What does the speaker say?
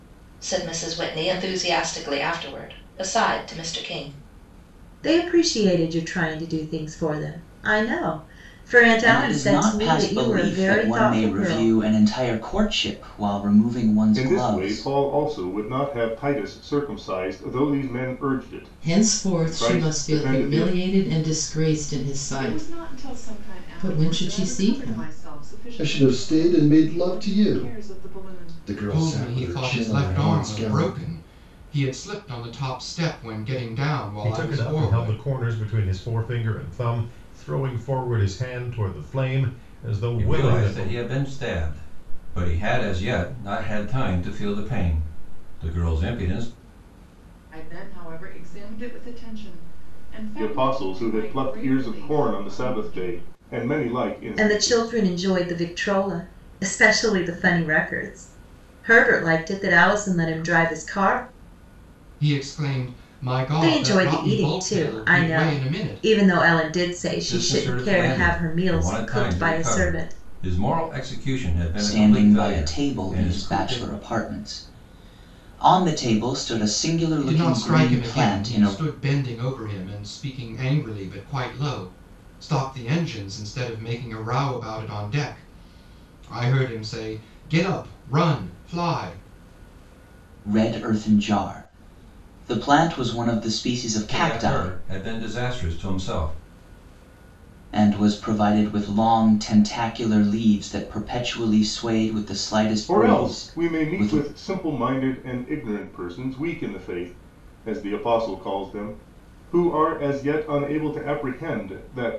said Mrs. Whitney enthusiastically afterward, aside to Mr. King. They appreciated your trying to do things for them. I know. For Aunt Ellen said to me that you were a very thoughtful girl. It is not past belief that one may review an entire courtship while removing one's gloves. In this way, Paul also would not have Titus circumcised, though these men urged it. Henceforth she must feel humiliated and disgraced in his sight. But when should she see him? I should have stayed and made love to you. The girl told me he thought his left arm was broken. He had slipped on the top step when getting down while I was forward. He took it up and held the corners between his forefinger and thumb, throwing forward his hand toward the flame, as though he realized that he had been stabbed, but he had as yet not had time to feel the pain. The girl's impudence. I then, however, examined it with attention, and the apostles who had plucked ears of corn on the Sabbath day, and many like in. And the children enjoyed the Victrola, especially the funny records. Herbert liked it that Allison let him drive his car. He exclaimed, "My God!" They enjoyed the eating too, I know, even though Ellen did say she shouldn't care to have her meals cooked by a servant. His moral execution had been standing by a table in his bachelor apartments. On the table stood a singular-looking green plant in a... He stood bending over him and speaking angrily but quite low. Stopped the engines instead of making a row about it on deck. I heard him say, "Get up, run, fly." Red earthen jar. The plant was one of the species of cacti, had been disastrous to himself, and was provided with long, tentacular leaves that perpetually swayed with the slightest breeze. Or else we may meet with simple-minded and ignorant persons, weak in the faith, as the apostle calls them, who are as yet unable to apprehend that